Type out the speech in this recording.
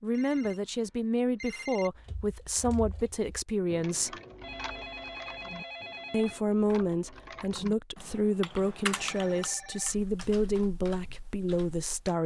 Remember that she has been married before with somewhat bitter experience. Lay for a moment and looked through the broken trellis to see the building black below the starry